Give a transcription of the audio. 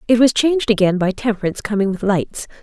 It was changed again by Temperance coming with lights,